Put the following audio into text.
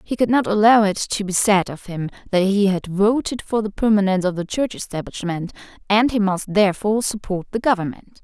He could not allow it to be said of him that he had voted for the permanence of the church establishment, and he must therefore support the government.